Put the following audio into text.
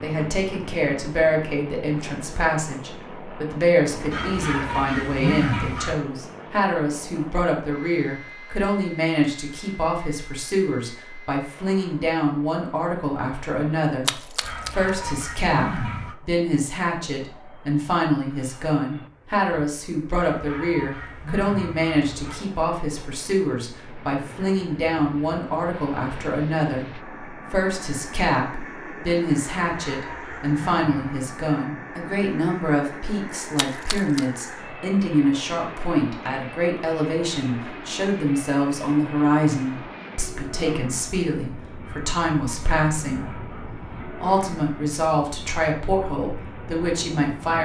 They had taken care to barricade the entrance passage, but the bears could easily find a way in if they chose. Hatteras, who brought up the rear, could only manage to keep off his pursuers by flinging down one article after another. First his cap, then his hatchet, and finally his gun. Hatteras, who brought up the rear, could only manage to keep off his pursuers by flinging down one article after another. First his cap, then his hatchet, and finally his gun. A great number of peaks like pyramids, ending in a sharp point at a great elevation, showed themselves on the horizon, but taken speedily, for time was passing. Altamont resolved to try a porthole through which he might fire